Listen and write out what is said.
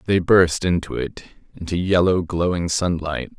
They burst into it, into yellow glowing sunlight,